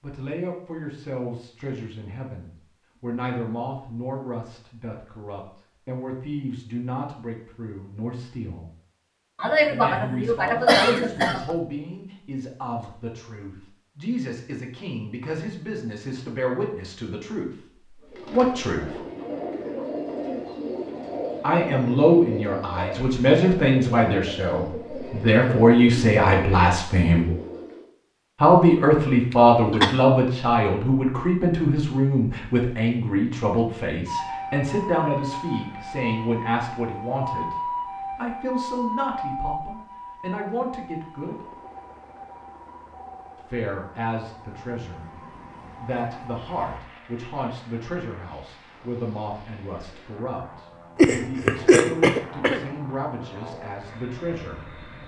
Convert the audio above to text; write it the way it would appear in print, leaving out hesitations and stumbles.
But lay up for yourselves treasures in heaven, where neither moth nor rust doth corrupt, and where thieves do not break through nor steal. His whole being is of the truth. Jesus is a king because his business is to bear witness to the truth. What truth? I am low in your eyes, which measure things by their show. Therefore you say I blaspheme. How the earthly father would love a child who would creep into his room with angry, troubled face and sit down at his feet, saying when asked what he wanted, I feel so naughty, Papa, and I want to get good. Fair as the treasure, that the heart which haunts the treasure house, where the moth and rust corrupt, may be exposed to the same ravages as the treasure.